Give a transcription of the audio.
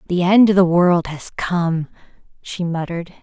"The end of the world has come," she muttered.